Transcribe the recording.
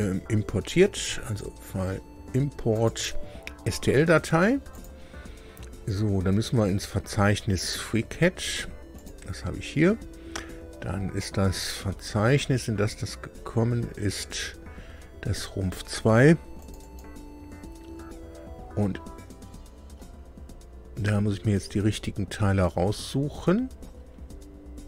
importiert, also File Import STL-Datei. So, dann müssen wir ins Verzeichnis FreeCAD. Das habe ich hier. Dann ist das Verzeichnis, in das das gekommen ist, das Rumpf 2. Und da muss ich mir jetzt die richtigen Teile raussuchen.